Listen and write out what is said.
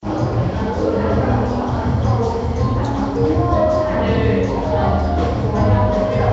(no speech)